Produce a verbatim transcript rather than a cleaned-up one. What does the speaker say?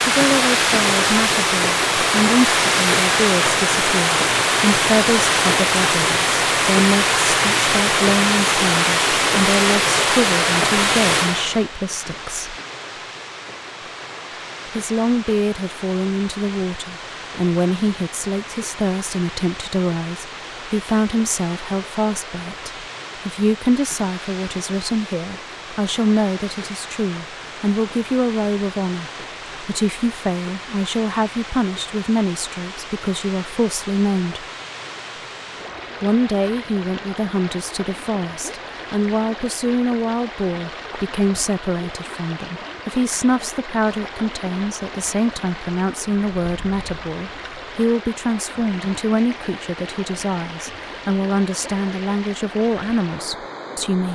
Together they crawled massively, and instantly their beards disappeared, and feathers covered their bodies. Their necks stretched out long and slender, and their legs shriveled into red and shapeless sticks. His long beard had fallen into the water, and when he had slaked his thirst and attempted to rise, he found himself held fast by it. If you can decipher what is written here, I shall know that it is true, and will give you a robe of honour. But if you fail, I shall have you punished with many strokes, because you are falsely named. One day he went with the hunters to the forest, and while pursuing a wild boar, became separated from them. If he snuffs the powder it contains, at the same time pronouncing the word Matabor, he will be transformed into any creature that he desires, and will understand the language of all animals. So you may